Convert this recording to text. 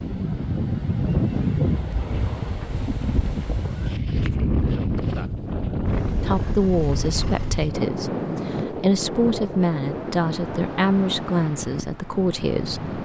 Top the walls as spectators, in a sportive manner darted their amorous glances at the courtiers